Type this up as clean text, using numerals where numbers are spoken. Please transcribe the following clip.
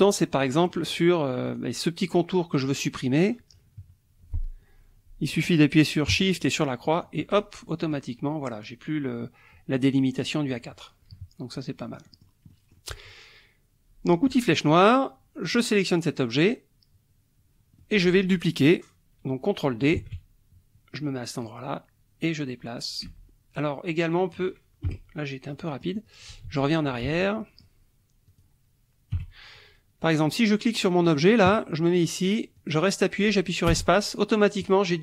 c'est par exemple sur ce petit contour que je veux supprimer. Il suffit d'appuyer sur Shift et sur la croix, et hop, automatiquement, voilà, j'ai plus la délimitation du A4. Donc ça, c'est pas mal. Donc, outil flèche noire, je sélectionne cet objet, et je vais le dupliquer. Donc, CTRL D, je me mets à cet endroit-là, et je déplace. Alors, également, on peut... Là, j'ai été un peu rapide. Je reviens en arrière. Par exemple, si je clique sur mon objet, là, je me mets ici, je reste appuyé, j'appuie sur espace, automatiquement, j'ai